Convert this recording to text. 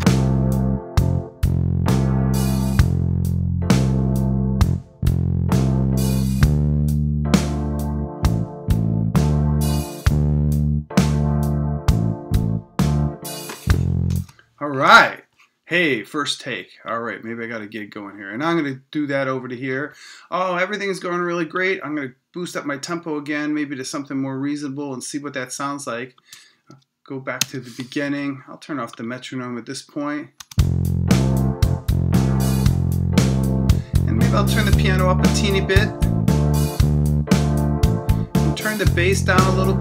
All right. Hey, first take. All right, maybe I got a gig going here. And I'm going to do that over to here. Oh, everything's going really great. I'm going to boost up my tempo again, maybe to something more reasonable and see what that sounds like. Go back to the beginning. I'll turn off the metronome at this point. And maybe I'll turn the piano up a teeny bit. And turn the bass down a little bit.